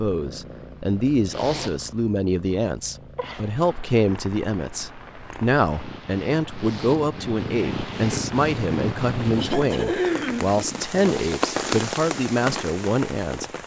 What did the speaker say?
foes, and these also slew many of the ants. But help came to the emmets. Now, an ant would go up to an ape and smite him and cut him in twain, whilst 10 apes could hardly master one ant